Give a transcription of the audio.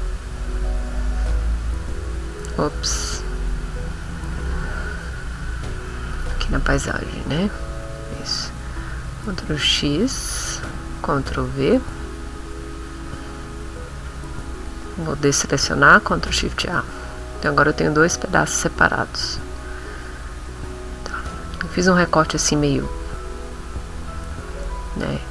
Ops. Aqui na paisagem, né? Isso. Ctrl X, Ctrl V. Vou desselecionar, Ctrl Shift A. Então agora eu tenho dois pedaços separados. Tá. Eu fiz um recorte assim meio, né,